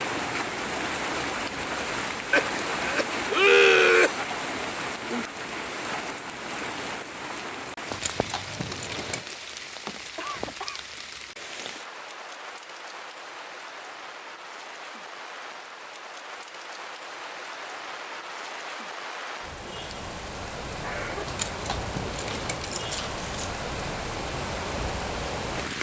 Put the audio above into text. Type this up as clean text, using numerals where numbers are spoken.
(no speech)